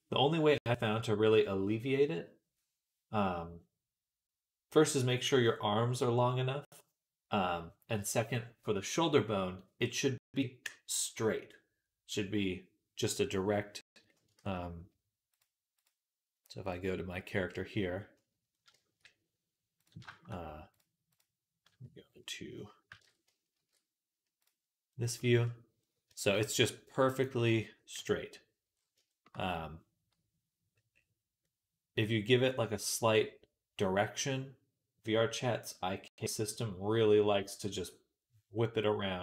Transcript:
The only way I found to really alleviate it, first is make sure your arms are long enough. And second, for the shoulder bone, it should be straight. It should be just a direct. So if I go to my character here, go into this view. So it's just perfectly straight. If you give it like a slight direction, VRChat's IK system really likes to just whip it around